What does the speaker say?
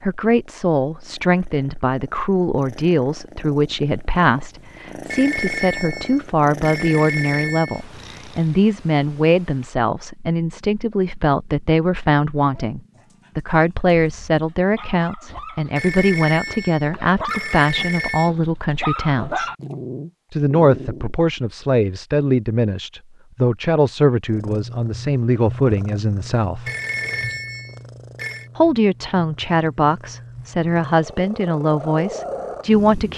Her great soul, strengthened by the cruel ordeals through which she had passed, seemed to set her too far above the ordinary level, and these men weighed themselves and instinctively felt that they were found wanting. The card players settled their accounts, and everybody went out together after the fashion of all little country towns. To the north, the proportion of slaves steadily diminished, though chattel servitude was on the same legal footing as in the south. "Hold your tongue, chatterbox," said her husband in a low voice. "Do you want to